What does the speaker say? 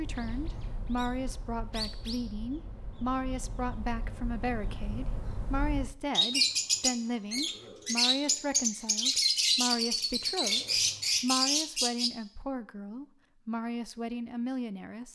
Returned. Marius brought back bleeding. Marius brought back from a barricade. Marius dead, then living. Marius reconciled. Marius betrothed. Marius wedding a poor girl. Marius wedding a millionairess.